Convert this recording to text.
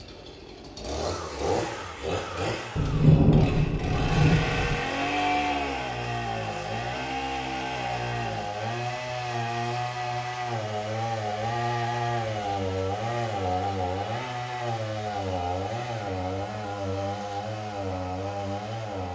(no speech)